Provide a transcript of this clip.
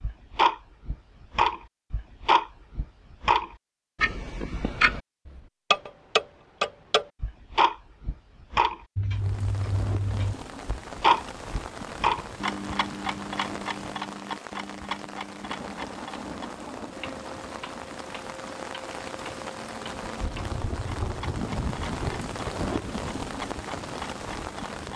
(no speech)